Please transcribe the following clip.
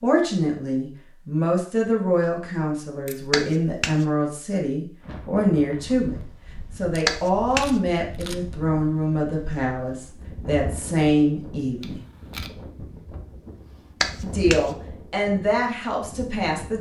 Fortunately, most of the royal counselors were in the Emerald City or near to it, so they all met in the throne room of the palace that same evening. Deal. And that helps to pass the